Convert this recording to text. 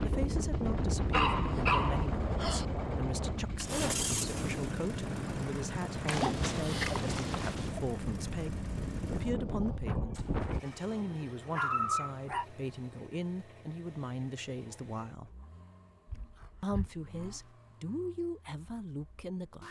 The faces had not disappeared from the window many moments, and Mr. Chuckster, in his official coat, and with his hat hanging on his head, lest it happen to fall from its peg, appeared upon the pavement, and telling him he was wanted inside, bade him go in, and he would mind the chaise the while. Through his, "Do you ever look in the glass?"